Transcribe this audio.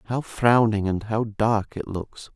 How frowning and how dark it looks.